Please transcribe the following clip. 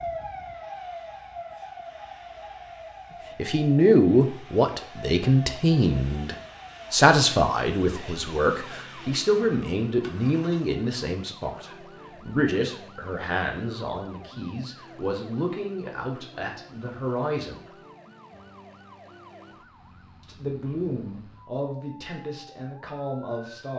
if he knew what they contained. Satisfied with his work, he still remained kneeling in the same spot. Bridget, her hands on the keys, was looking out at the horizon. The gloom of the tempest and the calm of stars.